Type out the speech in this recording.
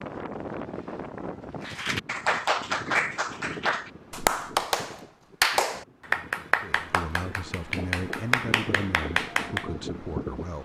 Who allowed herself to marry anybody but a man who could support her well.